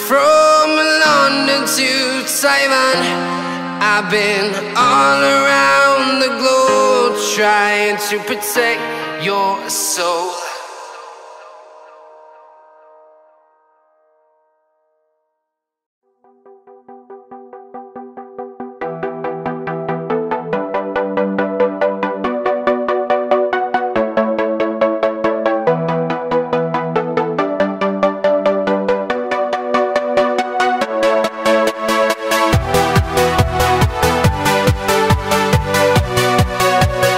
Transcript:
From London to Taiwan, I've been all around the globe trying to protect your soul.